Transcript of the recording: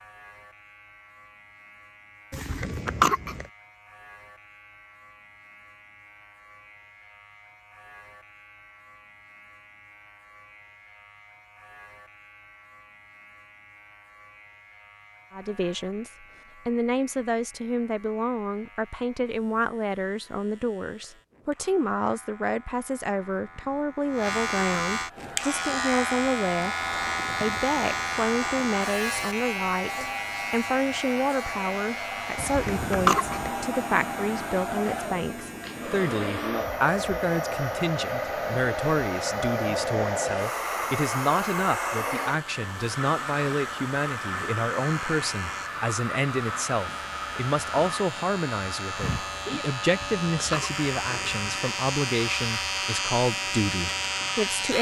Divisions, and the names of those to whom they belong are painted in white letters on the doors. For 2 miles, the road passes over tolerably level ground, distant hills on the left, a beck flowing through meadows on the right, and furnishing water power at certain points to the factories built on its banks. Thirdly, as regards contingent, meritorious duties to oneself, it is not enough that the action does not violate humanity in our own person as an end in itself. It must also harmonize with it. The objective necessity of actions from obligation is called duty. It's to